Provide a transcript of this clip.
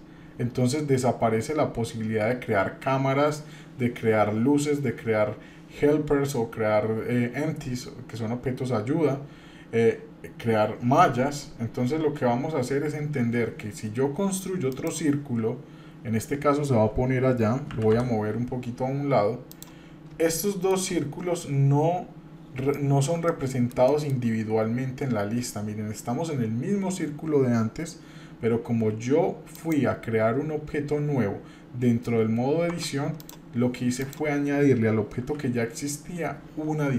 Entonces desaparece la posibilidad de crear cámaras, de crear luces, de crear helpers o crear entities, que son objetos ayuda, crear mallas. Entonces lo que vamos a hacer es entender que si yo construyo otro círculo, en este caso se va a poner allá, lo voy a mover un poquito a un lado, estos dos círculos no son representados individualmente en la lista. Miren, estamos en el mismo círculo de antes, pero como yo fui a crear un objeto nuevo dentro del modo de edición, lo que hice fue añadirle al objeto que ya existía una